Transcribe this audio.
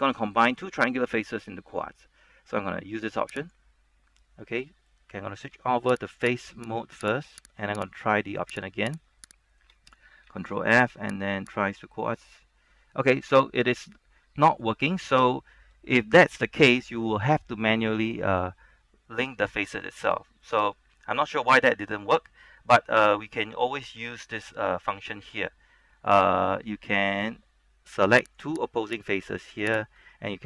going to combine two triangular faces into quads. So I'm going to use this option. Okay, I'm going to switch over to face mode first, and I'm going to try the option again. Control F, and then try to quads. Okay, so it is not working. So if that's the case, you will have to manually link the faces itself. So I'm not sure why that didn't work, but we can always use this function here. You can select two opposing faces here, and you can